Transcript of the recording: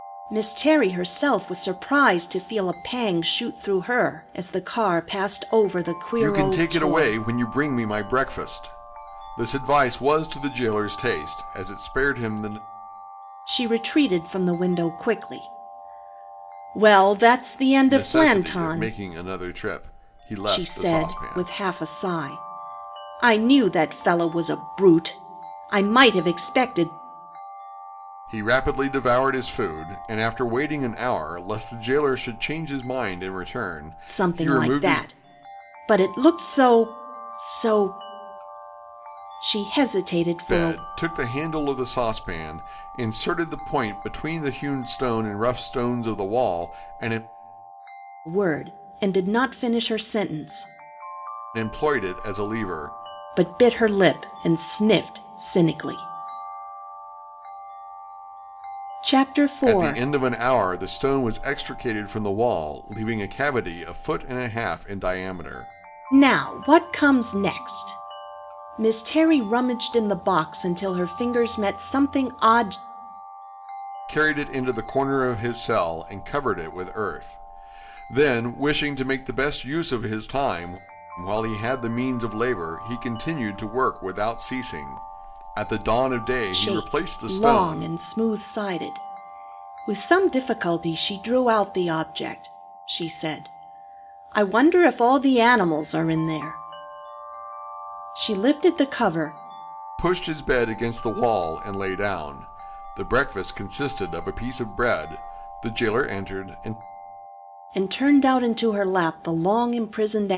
Miss Terry herself was surprised to feel a pang shoot through her as the car passed over the queer old toy. You can take it away when you bring me my breakfast. This advice was to the jailer's taste, as it spared him the... She retreated from the window quickly. Well, that's the end of Flanton, making another trip. He left she said with half a sigh. I knew that fellow was a brute. I might have expected... He rapidly devoured his food, and after waiting an hour, lest the jailer should change his mind in return... Something like that. But it looked so... She hesitated for took the handle of the saucepan, inserted the point between the hewn stone and rough stones of the wall, and and did not finish her sentence. Employed it as a lever. But bit her lip and sniffed cynically. Chapter 4. At the end of an hour, the stone was extricated from the wall, leaving a cavity 1.5 feet in diameter. Now, what comes next? Miss Terry rummaged in the box until her fingers met something odd. Carried it into the corner of his cell and covered it with earth. Then, wishing to make the best use of his time, while he had the means of labor, he continued to work without ceasing. At the dawn of day, he replaced the stone. Long and smooth-sided. With some difficulty she drew out the object. She said, I wonder if all the animals are in there. She lifted the cover, pushed his bed against the wall, and lay down. The breakfast consisted of a piece of bread. The jailer entered and turned out into her lap the long imprisoned